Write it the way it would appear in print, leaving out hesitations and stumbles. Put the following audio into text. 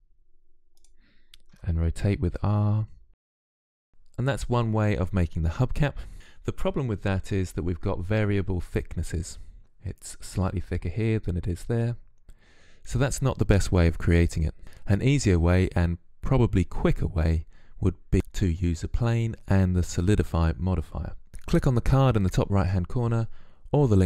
and rotate with R. And that's one way of making the hubcap. The problem with that is that we've got variable thicknesses. It's slightly thicker here than it is there. So that's not the best way of creating it. An easier way, and probably quicker way, would be to use a plane and the solidify modifier. Click on the card in the top right hand corner, or the link